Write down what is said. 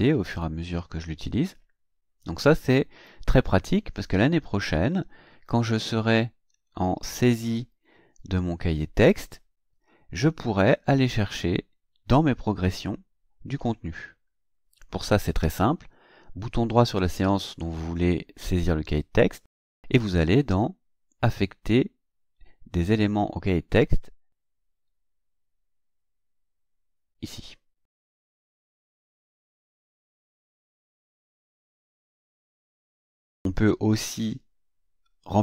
s'adapter au fur et à mesure que je l'utilise. Donc ça c'est très pratique parce que l'année prochaine, quand je serai en saisie de mon cahier de texte, je pourrai aller chercher dans mes progressions du contenu. Pour ça c'est très simple, bouton droit sur la séance dont vous voulez saisir le cahier de texte et vous allez dans affecter des éléments au cahier de texte ici. On peut aussi